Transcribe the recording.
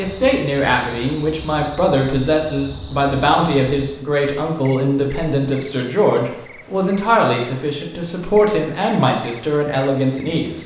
estate near Aberdeen, which my brother possesses by the bounty of his great uncle independent of Sir George, was entirely sufficient to support him and my sister in elegance and ease.